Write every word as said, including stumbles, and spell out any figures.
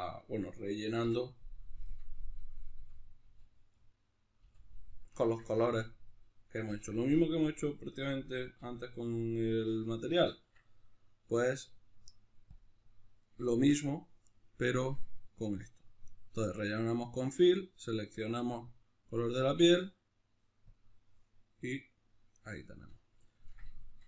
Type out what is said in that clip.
bueno, rellenando con los colores que hemos hecho. Lo mismo que hemos hecho prácticamente antes con el material. Pues lo mismo, pero con esto. Entonces rellenamos con fill, seleccionamos color de la piel y ahí tenemos.